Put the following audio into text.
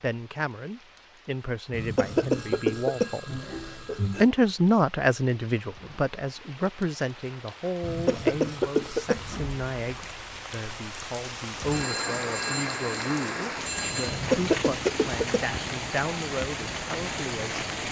Then Cameron, impersonated by Henry B. Walpole, enters not as an individual, but as representing the whole Anglo-Saxon Niagara, the called the overthrow of Negro rule. The Ku Klux Klan dashes down the road as powerfully as